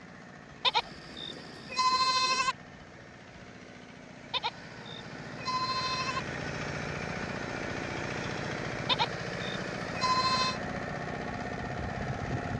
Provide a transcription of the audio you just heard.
(no speech)